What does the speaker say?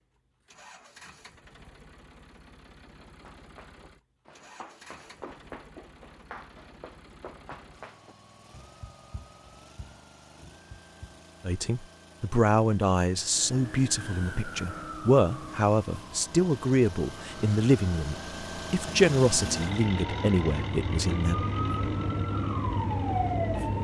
The brow and eyes, so beautiful in the picture, were, however, still agreeable in the living room. If generosity lingered anywhere, it was in them.